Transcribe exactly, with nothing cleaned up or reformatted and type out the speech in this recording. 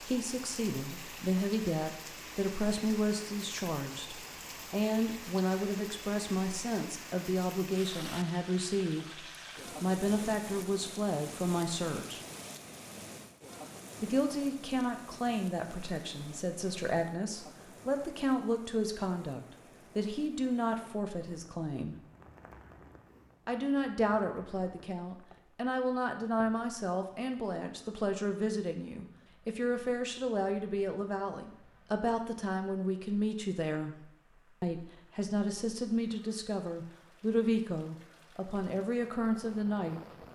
He succeeded. The heavy debt that oppressed me was discharged, and when I would have expressed my sense of the obligation I had received, my benefactor was fled from my search. The guilty cannot claim that protection, said Sister Agnes. Let the Count look to his conduct, that he do not forfeit his claim. I do not doubt it, replied the Count, and I will not deny myself and Blanche the pleasure of visiting you, if your affairs should allow you to be at La Vallée, about the time when we can meet you there. Has not assisted me to discover Ludovico, upon every occurrence of the night,